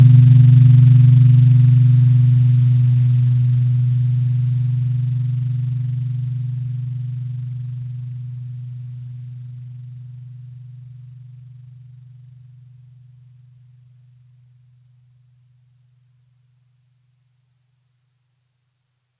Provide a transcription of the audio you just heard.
(no speech)